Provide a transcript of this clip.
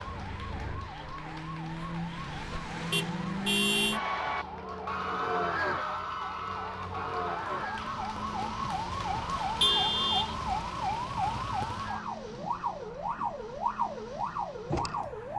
(no speech)